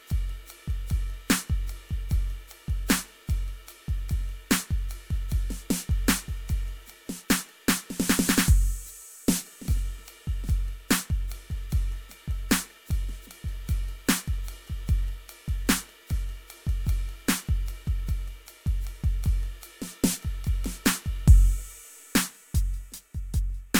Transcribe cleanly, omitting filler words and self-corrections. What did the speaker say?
(no speech)